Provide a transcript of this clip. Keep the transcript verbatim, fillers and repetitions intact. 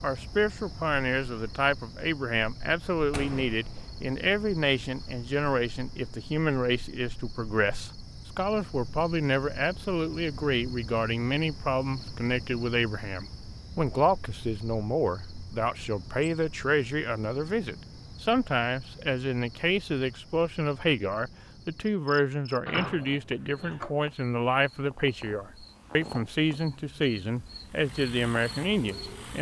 Our spiritual pioneers of the type of Abraham absolutely needed in every nation and generation if the human race is to progress. Scholars will probably never absolutely agree regarding many problems connected with Abraham. When Glaucus is no more, thou shalt pay the treasury another visit. Sometimes, as in the case of the expulsion of Hagar, the two versions are introduced at different points in the life of the patriarch, from season to season, as did the American Indians.